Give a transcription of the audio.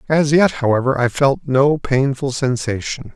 As yet, however, I felt no painful sensation.